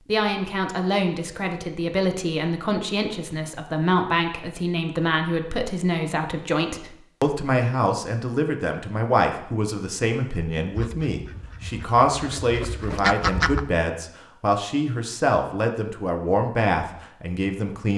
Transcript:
The iron count alone discredited the ability and the conscientiousness of the mountebank, as he named the man who had put his nose out of joint. Both to my house and delivered them to my wife, who was of the same opinion with me. She caused her slaves to provide them good beds, while she herself led them to a warm bath and gave them clean